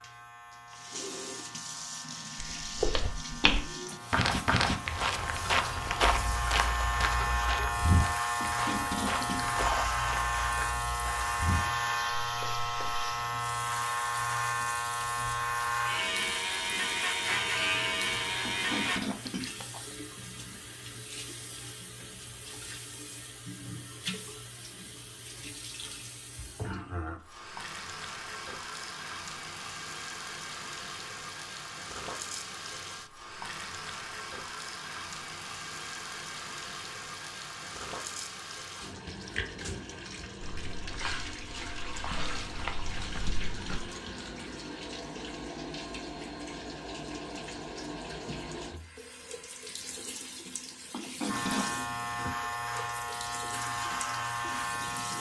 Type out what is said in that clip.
(no speech)